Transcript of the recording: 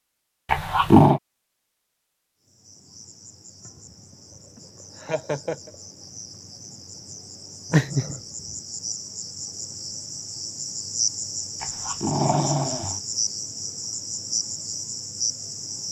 (no speech)